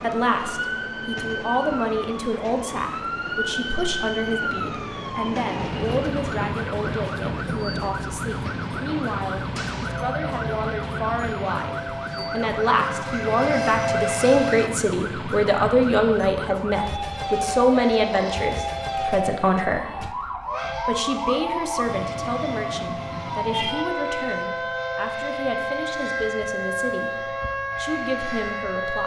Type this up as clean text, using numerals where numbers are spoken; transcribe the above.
At last, he threw all the money into an old sack, which he pushed under his bead, and then, rolled in his ragged old blanket, he went off to sleep. Meanwhile, his brother had wandered far and wide, and at last he wandered back to the same great city where the other young knight had met with so many adventures present on her. But she bade her servant to tell the merchant that if he would return after he had finished his business in the city, she would give him her reply.